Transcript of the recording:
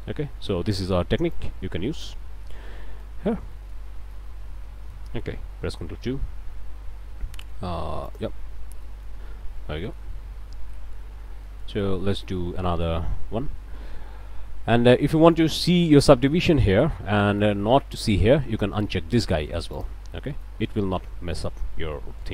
Okay, so this is our technique you can use here. Okay, press Ctrl+2. Yep, there we go. So let's do another one. And if you want to see your subdivision here and not to see here, you can uncheck this guy as well. Okay, it will not mess up your thing.